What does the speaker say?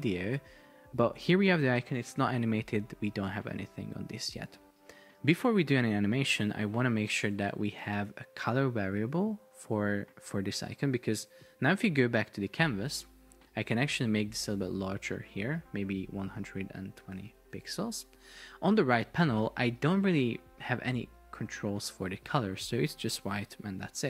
video. But here we have the icon, it's not animated, we don't have anything on this yet. Before we do any animation, I want to make sure that we have a color variable for this icon, because now if you go back to the canvas, I can actually make this a little bit larger here, maybe 120 pixels. On the right panel, I don't really have any controls for the color, so it's just white and that's it.